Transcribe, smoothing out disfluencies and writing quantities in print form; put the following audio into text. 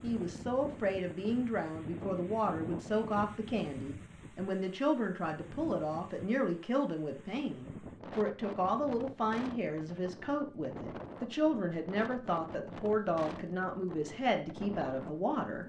He was so afraid of being drowned before the water would soak off the candy, and when the children tried to pull it off, it nearly killed him with pain, for it took all the little fine hairs of his coat with it. The children had never thought that the poor dog could not move his head to keep out of the water,